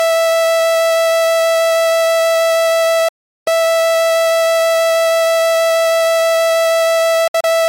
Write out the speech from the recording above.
(no speech)